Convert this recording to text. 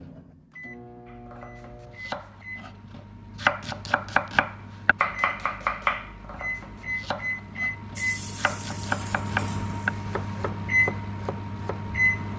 (no speech)